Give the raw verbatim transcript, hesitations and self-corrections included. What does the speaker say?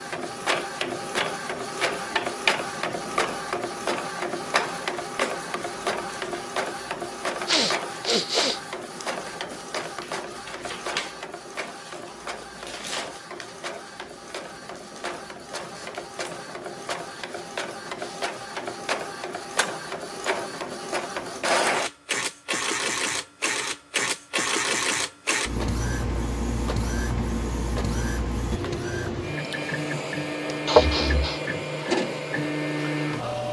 (no speech)